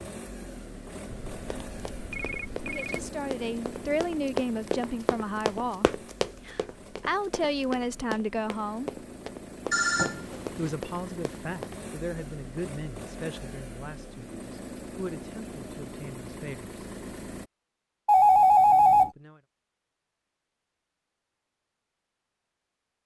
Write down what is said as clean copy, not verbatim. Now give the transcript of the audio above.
We have just started a thrilling new game of jumping from a high wall. I'll tell you when it's time to go home. It was a positive fact, for there had been a good many, especially during the last 2 years, who had attempted to obtain those favors.